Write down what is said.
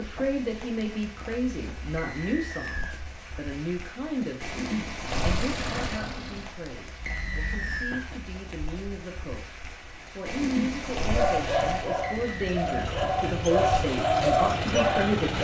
afraid that he may be praising not new songs, but a new kind of song, in which are not to be praised, or conceived to be the meaning of the poet. For in musical innovation is full of danger to the whole state, and ought to be prohibited.